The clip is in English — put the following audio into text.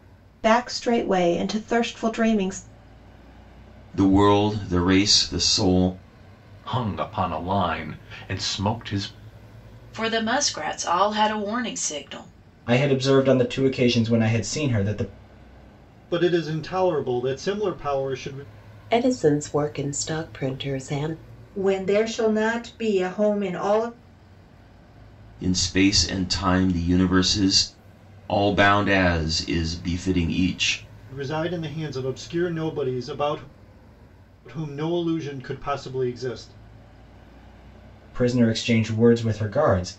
Back straightway into thirstful dreamings. The world, the race, the soul hung upon a line and smoked his... For the muskrats all had a warning signal. I had observed on the 2 occasions when I had seen her that the... But it is intolerable that similar powers should... Edison's work in stock printers and... When there shall not be a home in all... In space and time the universes, all bound as is befitting each, reside in the hands of obscure nobodies about whom no illusion could possibly exist. Prisoner exchanged words with her guards.